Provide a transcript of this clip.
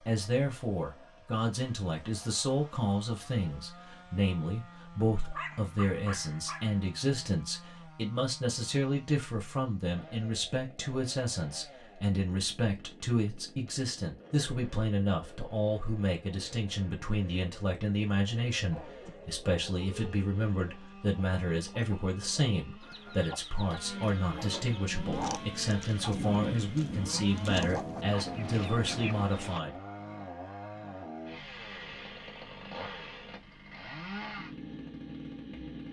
As therefore God's intellect is the sole cause of things, namely, both of their essence and existence, it must necessarily differ from them in respect to its essence, and in respect to its existence. This will be plain enough to all who make a distinction between the intellect and the imagination, especially if it be remembered that matter is everywhere the same, that its parts are not distinguishable, except in so far as we conceive matter as diversely modified.